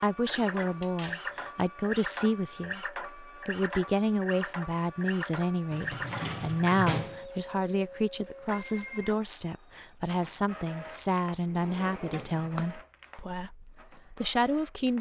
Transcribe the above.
I wish I were a boy. I'd go to sea with you. It would be getting away from bad news at any rate. And now, there's hardly a creature that crosses the doorstep, but has something sad and unhappy to tell one. Where? The shadow of keen